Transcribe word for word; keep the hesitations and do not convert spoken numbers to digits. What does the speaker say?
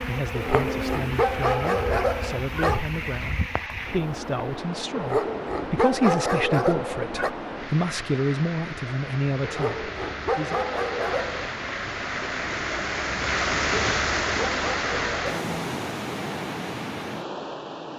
He has the appearance of standing firm, solidly upon the ground, being stalwart and strong. Because he is especially built for it, the muscular is more active than any other type. He's